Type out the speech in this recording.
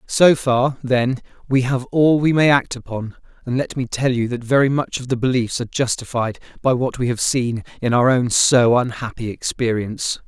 So far, then, we have all we may act upon, and let me tell you that very much of the beliefs are justified by what we have seen in our own so unhappy experience.